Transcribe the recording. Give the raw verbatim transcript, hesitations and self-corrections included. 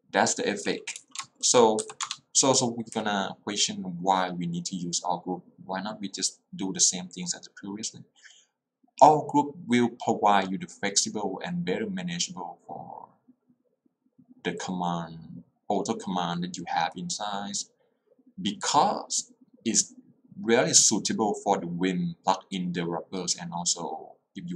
That's the effect. So so so we're gonna question why we need to use all group. Why not we just do the same things as previously? All group will provide you the flexible and very manageable for the command, auto command that you have inside, because it's really suitable for the Vim plugin developers, and also if you